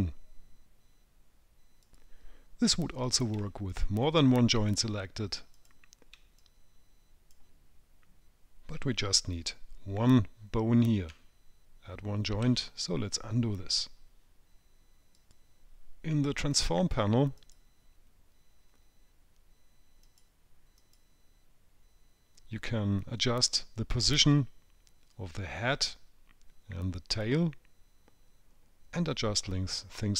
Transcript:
This would also work with more than one joint selected, but we just need one bone here. Add one joint, so let's undo this. In the transform panel, you can adjust the position of the head and the tail and adjust things